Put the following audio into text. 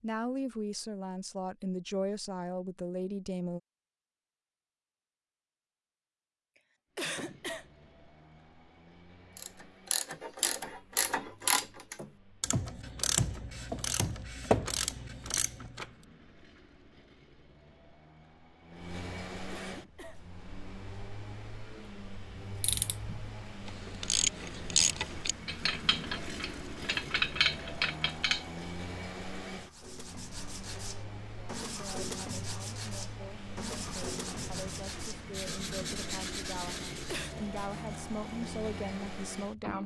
Now leave we Sir Lancelot in the joyous isle with the Lady Dame Elaine. And Galahad smote him so again that he smote down